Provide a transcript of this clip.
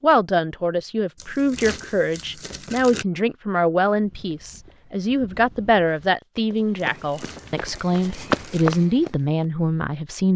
Well done, Tortoise. You have proved your courage. Now we can drink from our well in peace, as you have got the better of that thieving jackal," exclaimed. "It is indeed the man whom I have seen